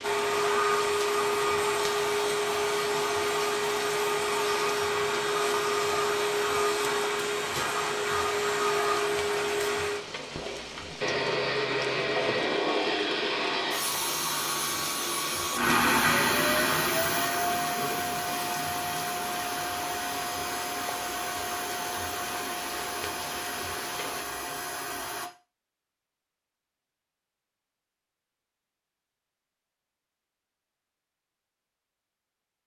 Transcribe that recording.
(no speech)